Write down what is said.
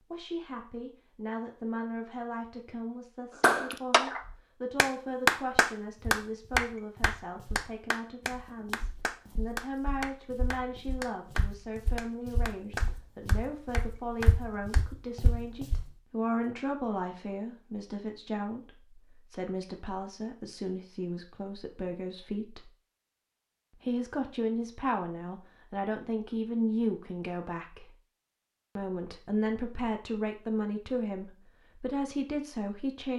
Was she happy, now that the manner of her life to come was thus settled for her, that all further question as to the disposal of herself was taken out of her hands, and that her marriage with the man she loved was so firmly arranged that no further folly of her own could disarrange it? "You are in trouble, I fear, Mr. Fitzgerald," said Mr. Palliser as soon as he was close at Burgo's feet. "He has got you in his power now, and I don't think even you can go back." A moment, and then prepared to rake the money to him, but as he did so he changed